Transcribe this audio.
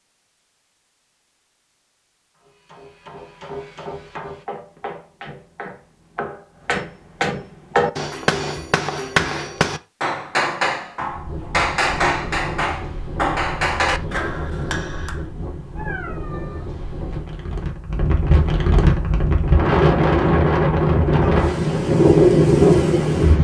(no speech)